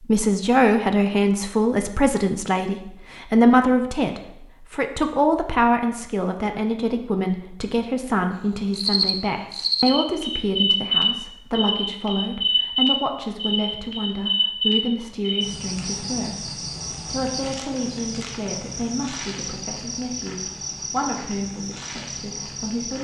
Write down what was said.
Mrs. Joe had her hands full as President's lady and the mother of Ted, for it took all the power and skill of that energetic woman to get her son into his Sunday best. They all disappeared into the house, the luggage followed, and the watchers were left to wonder who the mysterious strangers were, till a fair collegian declared that they must be the Professor's nephews, one of whom was expected on his